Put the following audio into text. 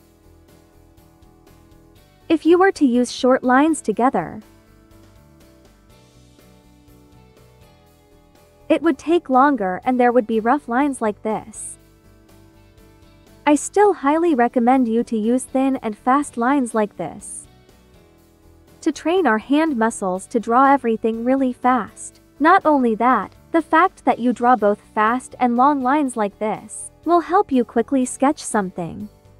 If you were to use short lines together, it would take longer and there would be rough lines like this. I still highly recommend you to use thin and fast lines like this to train our hand muscles to draw everything really fast. Not only that, the fact that you draw both fast and long lines like this will help you quickly sketch something.